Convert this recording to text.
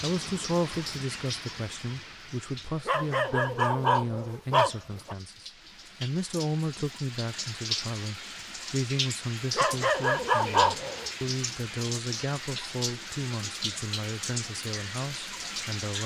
I was too sorrowful to discuss the question, which would possibly have been beyond me under any circumstances, and Mr. Ulmer took me back into the parlor, breathing with some difficulty and I believed that there was a gap of full 2 months between my return to Salem House and the